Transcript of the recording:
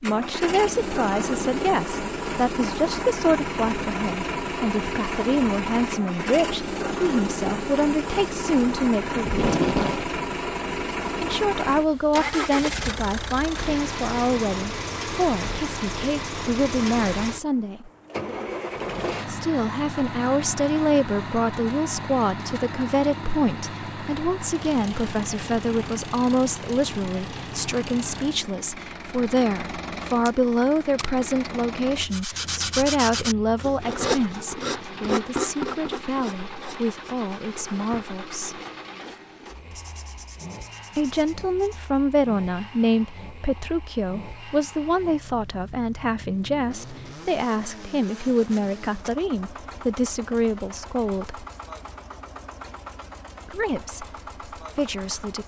Much to their surprise he said yes, that was just the sort of wife for him, and if Catherine were handsome and rich, he himself would undertake soon to make her good to him. In short, I will go off to Venice to buy fine things for our wedding, for, kiss me, Kate, we will be married on Sunday." Still half an hour's steady labor brought the little squad to the coveted point, and once again Professor Featherwit was almost literally stricken speechless, for there, far below their present location, spread out in level expanse, lay the secret valley with all its marvels. A gentleman from Verona, named Petruchio, was the one they thought of, and, half in jest, they asked him if he would marry Catherine, the disagreeable scold. "Grimps," vigorously